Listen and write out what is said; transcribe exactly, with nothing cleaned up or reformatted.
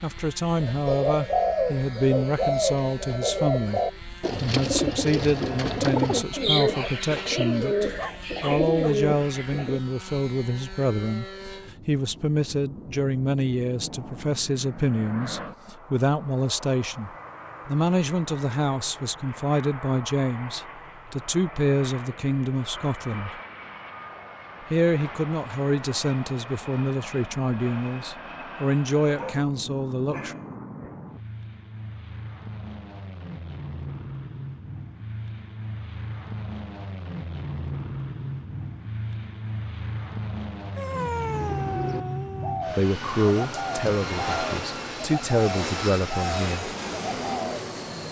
After a time, however, he had been reconciled to his family and had succeeded in obtaining such powerful protection that, while all the jails of England were filled with his brethren, he was permitted during many years to profess his opinions without molestation. The management of the house was confided by James to two peers of the kingdom of Scotland. Here he could not hurry dissenters before military tribunals, or enjoy at council the luxury They were cruel, terrible battles, too terrible to dwell upon here.